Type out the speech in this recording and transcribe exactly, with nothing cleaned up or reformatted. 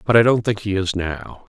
but I don't think he is now.